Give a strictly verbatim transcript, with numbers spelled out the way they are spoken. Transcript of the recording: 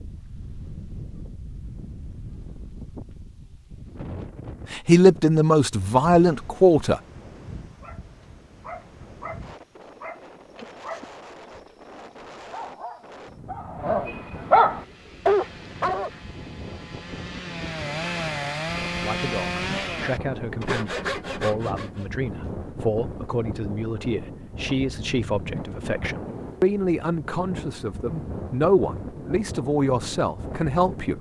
He lived in the most violent quarter. Like a dog, track out her companions, or rather the Madrina, for, according to the muleteer, she is the chief object of affection. Being unconscious of them, no one, least of all yourself, can help you.